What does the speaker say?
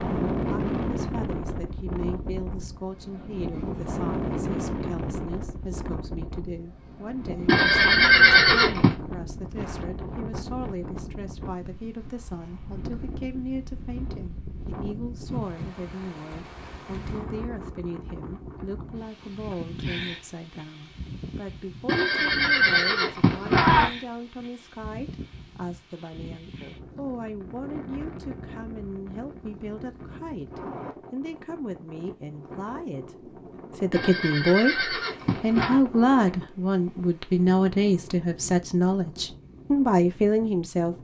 Marking his feathers that he may feel the scorching heat of the sun as his carelessness has caused me to do. One day, whilst on his journey across the desert, he was sorely distressed by the heat of the sun until he came near to fainting. The eagle soared heavenward until the earth beneath him looked like a ball turned upside down. "But before you take me away, would you mind coming down, Tommie's kite?" asked the bunny uncle. "Oh, I wanted you to come and help me build a kite, and then come with me and fly it," said the kitten boy. And how glad one would be nowadays to have such knowledge. By feeling himself